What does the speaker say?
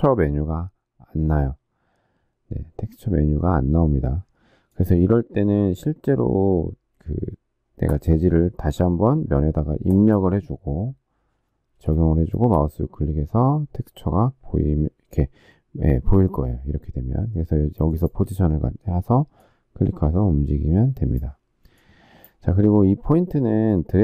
텍스처 메뉴가 안 나요. 네, 텍스처 메뉴가 안 나옵니다. 그래서 이럴 때는 실제로 내가 재질을 다시 한번 면에다가 입력을 해주고 적용을 해주고 마우스 클릭해서 텍스처가 보일 거예요. 이렇게 되면. 그래서 여기서 포지션을 해서 클릭해서 움직이면 됩니다. 자, 그리고 이 포인트는